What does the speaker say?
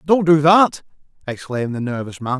"Don't do that!" exclaimed the nervous man.